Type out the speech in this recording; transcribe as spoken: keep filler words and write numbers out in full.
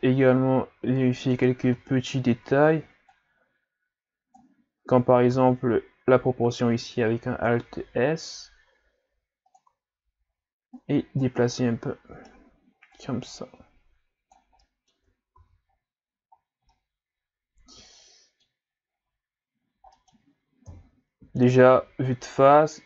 également vérifier quelques petits détails, comme par exemple la proportion ici avec un Alt S, et déplacer un peu comme ça. Déjà, vue de face,